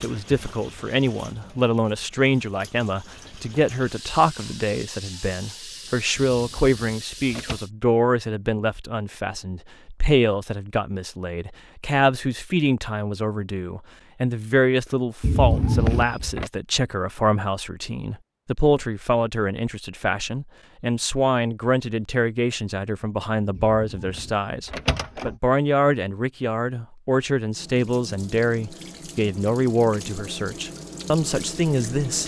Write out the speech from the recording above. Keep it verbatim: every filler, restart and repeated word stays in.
It was difficult for anyone, let alone a stranger like Emma, to get her to talk of the days that had been. Her shrill, quavering speech was of doors that had been left unfastened, pails that had got mislaid, calves whose feeding time was overdue, and the various little faults and lapses that checker a farmhouse routine. The poultry followed her in interested fashion, and swine grunted interrogations at her from behind the bars of their sties. But barnyard and rickyard, orchard and stables and dairy gave no reward to her search. Some such thing as this,